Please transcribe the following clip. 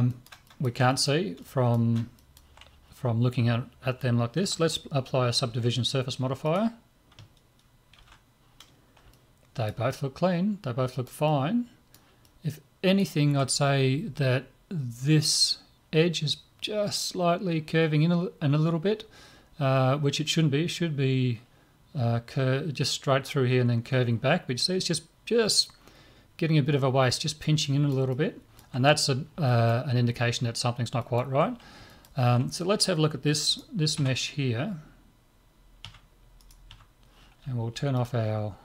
we can't see from looking at them like this. Let's apply a subdivision surface modifier. They both look clean, they both look fine. If anything, I'd say that this edge is just slightly curving in a little bit, which it shouldn't be. It should be just straight through here and then curving back. But you see, it's just getting a bit of a waste, just pinching in a little bit, and that's an indication that something's not quite right. So let's have a look at this mesh here, and we'll turn off our